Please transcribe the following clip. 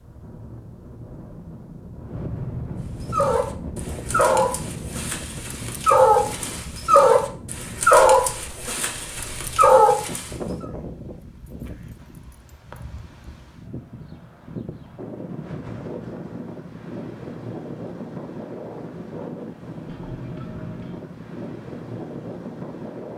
(no speech)